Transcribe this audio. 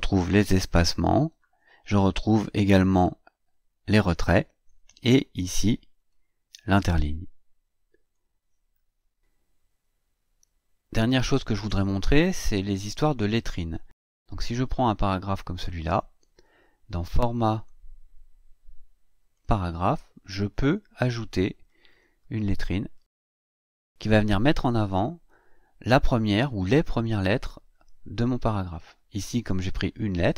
retrouve les espacements, je retrouve également les retraits et ici l'interligne. Dernière chose que je voudrais montrer, c'est les histoires de lettrines. Donc si je prends un paragraphe comme celui-là, dans Format, Paragraphe, je peux ajouter une lettrine qui va venir mettre en avant la première ou les premières lettres de mon paragraphe. Ici, comme j'ai pris une lettre,